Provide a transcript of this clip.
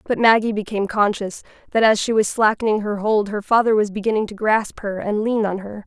But Maggie became conscious that as she was slackening her hold, her father was beginning to grasp her and lean on her.